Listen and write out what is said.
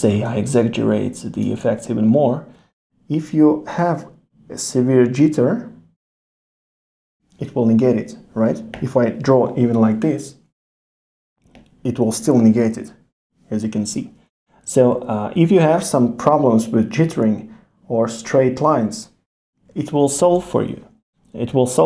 say I exaggerate the effects even more, if you have a severe jitter, it will negate it, right? If I draw even like this, it will still negate it, as you can see. So if you have some problems with jittering or straight lines, it will solve for you. It will solve